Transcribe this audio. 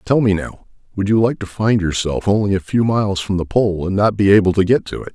Tell me now, would you like to find yourself only a few miles from the pole and not be able to get to it?